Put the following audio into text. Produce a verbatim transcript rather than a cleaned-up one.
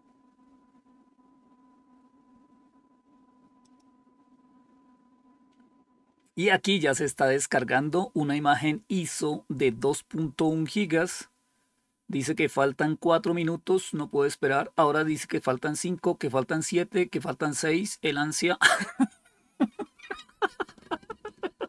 Y aquí ya se está descargando una imagen I S O de dos punto uno gigas. Dice que faltan cuatro minutos, no puedo esperar. Ahora dice que faltan cinco, que faltan siete, que faltan seis. El ansia.